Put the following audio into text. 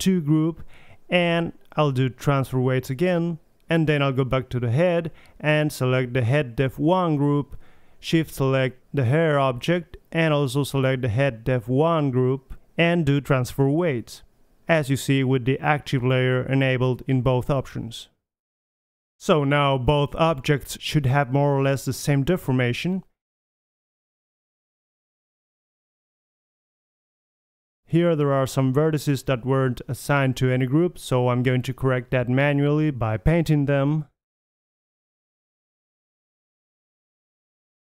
to group, and I'll do transfer weights again, and then I'll go back to the head and select the head def1 group, shift select the hair object, and also select the head def1 group and do transfer weights, as you see with the active layer enabled in both options. So now both objects should have more or less the same deformation. Here there are some vertices that weren't assigned to any group, so I'm going to correct that manually by painting them.